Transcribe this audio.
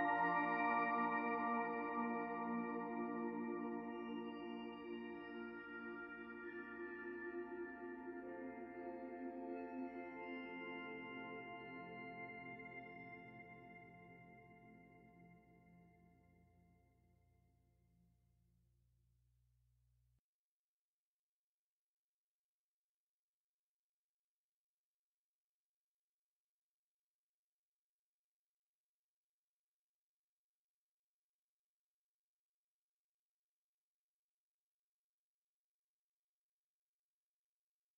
(no speech)